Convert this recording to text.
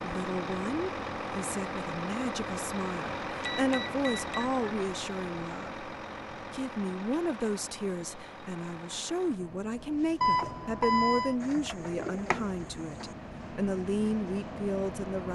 "Little one," he said with a magical smile and a voice all reassuring love, "give me one of those tears, and I will show you what I can make of it." Had been more than usually unkind to it, and the lean wheat fields and the